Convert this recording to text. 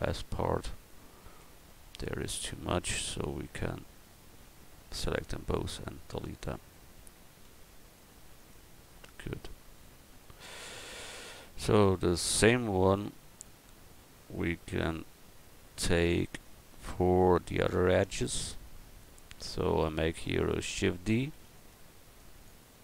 last part there is too much, so we can select them both and delete them. Good. So the same one we can take for the other edges. So I make here a Shift D,